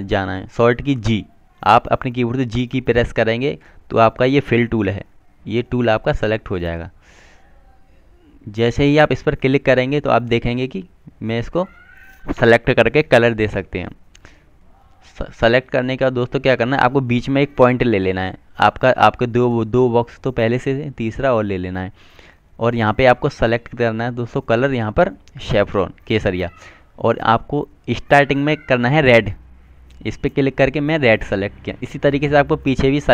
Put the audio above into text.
जाना है, शॉर्ट की जी। आप अपने कीबोर्ड से जी की प्रेस करेंगे तो आपका ये फिल टूल है, ये टूल आपका सेलेक्ट हो जाएगा। जैसे ही आप इस पर क्लिक करेंगे तो आप देखेंगे कि मैं इसको सेलेक्ट करके कलर दे सकते हैं। सेलेक्ट करने का दोस्तों क्या करना है, आपको बीच में एक पॉइंट ले लेना है। आपके दो बॉक्स तो पहले से, तीसरा और ले लेना है। और यहाँ पे आपको सेलेक्ट करना है दोस्तों कलर, यहाँ पर शेफ्रॉन केसरिया, और आपको स्टार्टिंग में करना है रेड। इस पर क्लिक करके मैं रेड सेलेक्ट किया। इसी तरीके से आपको पीछे भी